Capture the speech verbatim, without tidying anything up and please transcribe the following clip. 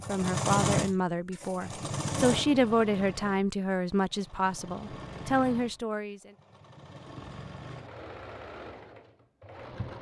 from her father and mother before. So she devoted her time to her as much as possible, telling her stories and